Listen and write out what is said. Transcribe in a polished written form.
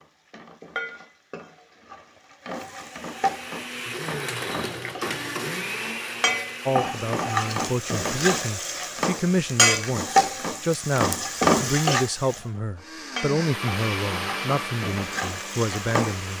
All about my unfortunate position, she commissioned me at once, just now, to bring me this help from her, but only from her alone, not from Dimitri, who has abandoned me.